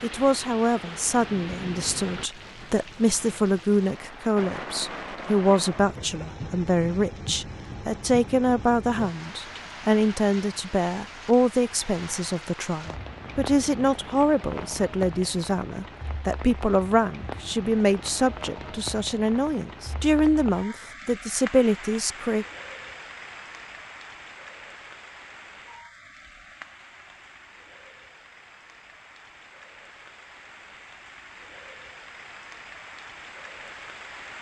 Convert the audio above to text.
It was, however, suddenly understood that Mr. Philogunac Coelebs, who was a bachelor and very rich, had taken her by the hand and intended to bear all the expenses of the trial. "But is it not horrible," said Lady Susanna, "that people of rank should be made subject to such an annoyance? During the month, the disabilities